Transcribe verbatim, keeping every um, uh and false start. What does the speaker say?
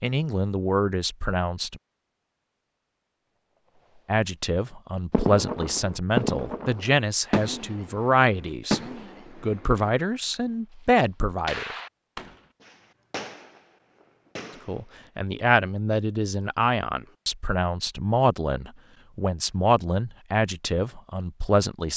In England, the word is pronounced adjective, unpleasantly sentimental. The genus has two varieties, good providers and bad provider. Cool. And the atom, in that it is an ion, is pronounced maudlin, whence maudlin, adjective, unpleasantly